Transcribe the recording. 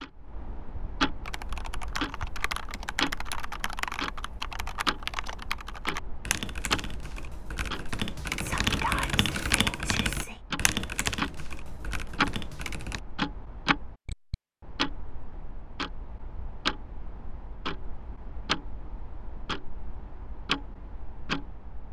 (no speech)